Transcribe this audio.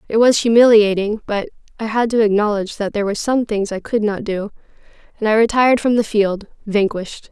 It was humiliating, but I had to acknowledge that there were some things I could not do, and I retired from the field, vanquished.